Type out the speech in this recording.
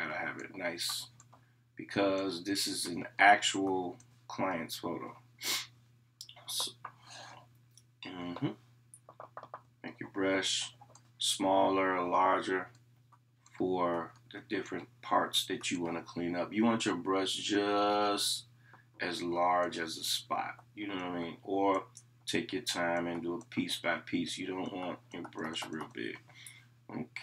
gotta have it nice because this is an actual client's photo. So, make your brush smaller or larger for the different parts that you want to clean up. You want your brush just as large as a spot, you know what I mean? Or take your time and do it piece by piece. You don't want your brush real big. Okay.